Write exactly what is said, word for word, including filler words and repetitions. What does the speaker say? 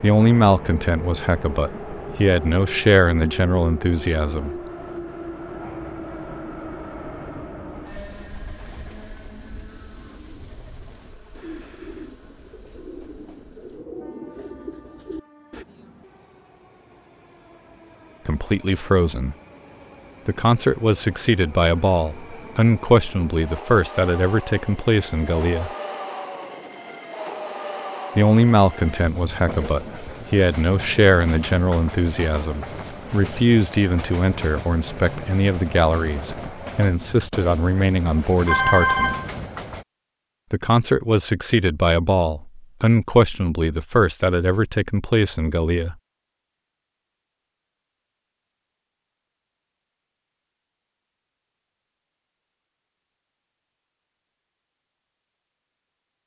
The only malcontent was Hecabutt. He had no share in the general enthusiasm. Completely frozen. The concert was succeeded by a ball, unquestionably the first that had ever taken place in Gallia. The only malcontent was Hecabutt. He had no share in the general enthusiasm, refused even to enter or inspect any of the galleries, and insisted on remaining on board as tartan. The concert was succeeded by a ball, unquestionably the first that had ever taken place in Gallia.